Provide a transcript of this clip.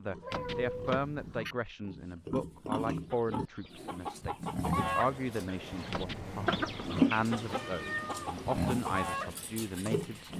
They affirm that digressions in a book are like foreign troops in a state, which argue the nation's what passed in the hands of foes, and often either subdue the natives